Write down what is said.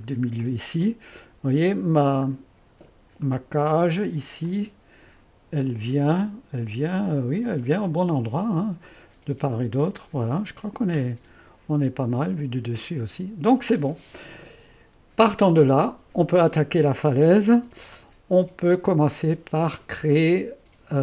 de milieu ici. Vous voyez, ma cage ici, elle vient au bon endroit, hein, de part et d'autre. Voilà, je crois qu'on est pas mal, vu du dessus aussi. Donc c'est bon. Partant de là, on peut attaquer la falaise. On peut commencer par créer